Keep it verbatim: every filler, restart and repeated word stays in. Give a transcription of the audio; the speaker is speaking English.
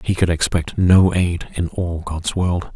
he could expect no aid in all God's world.